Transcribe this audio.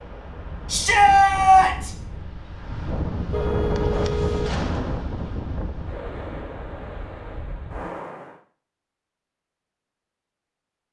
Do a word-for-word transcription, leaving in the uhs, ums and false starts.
Shit!